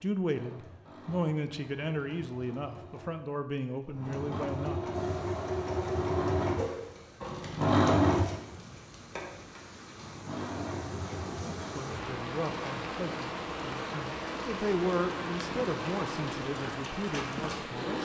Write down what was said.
Jude waited, knowing that she could enter easily enough, the front door being opened merely by a knock. But they were, instead of more sensitive, as reputed, more